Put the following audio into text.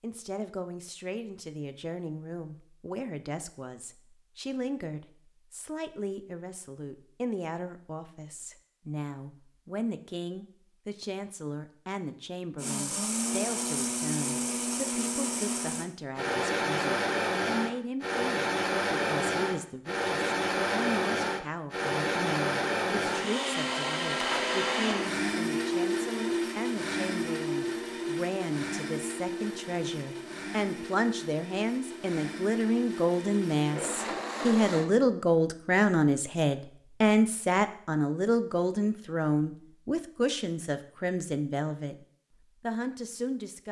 Instead of going straight into the adjourning room where her desk was, she lingered, slightly irresolute, in the outer office. Now, when the king, the chancellor, and the chamberlain failed to return, the people took the hunter out of his prison and made him king, because he was the richest and most powerful of them all. With shrieks of delight, the king and the chancellor and the chamberlain ran to this second treasure and plunged their hands in the glittering golden mass. He had a little gold crown on his head and sat on a little golden throne with cushions of crimson velvet. The hunter soon discovered